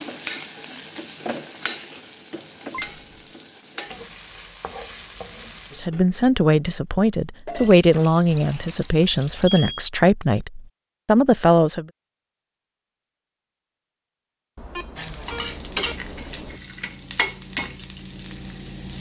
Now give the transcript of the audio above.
Had been sent away disappointed to wait in longing anticipations for the next tripe night. Some of the fellows had